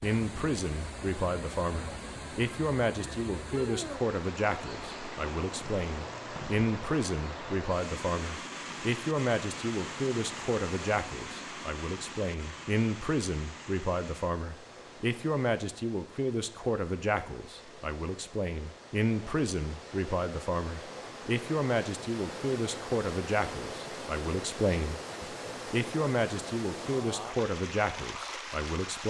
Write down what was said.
"In prison," replied the farmer. "If your majesty will clear this court of the jackals, I will explain." "In prison," replied the farmer. "If your majesty will clear this court of the jackals, I will explain." "In prison," replied the farmer. "If your majesty will clear this court of the jackals, I will explain." "In prison," replied the farmer. "If your majesty will clear this court of the jackals, I will explain." "If your majesty will clear this court of the jackals, I will explain."